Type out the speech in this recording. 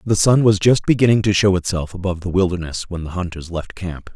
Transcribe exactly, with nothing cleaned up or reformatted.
The sun was just beginning to show itself above the wilderness when the hunters left camp.